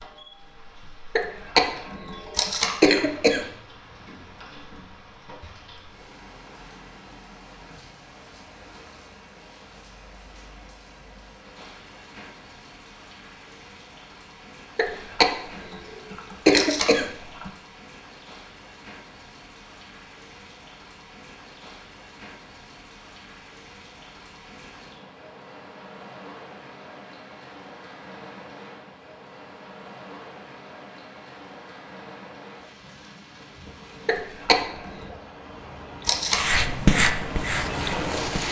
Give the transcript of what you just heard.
(no speech)